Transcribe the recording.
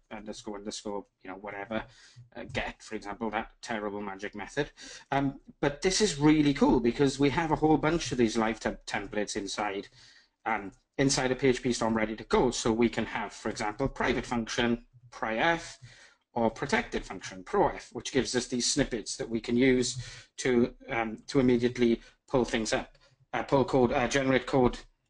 __, whatever, get, for example, that terrible magic method. But this is really cool because we have a whole bunch of these live templates inside a PHP Storm ready to go. So we can have, for example, private function, pryf, or protected function, prof, which gives us these snippets that we can use to immediately pull things up, generate code